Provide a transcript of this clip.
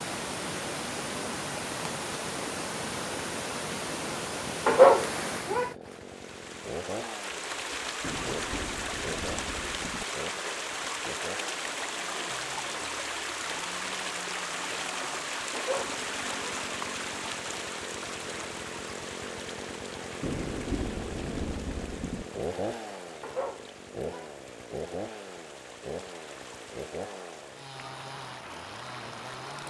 (no speech)